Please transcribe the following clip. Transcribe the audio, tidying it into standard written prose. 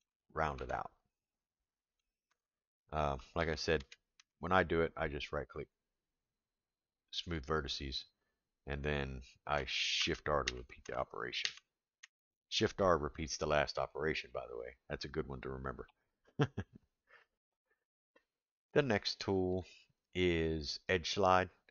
rounded out. Like I said, when I do it, I just right click smooth vertices, and then I Shift R to repeat the operation. Shift R repeats the last operation, by the way. That's a good one to remember. The next tool is Edge Slide.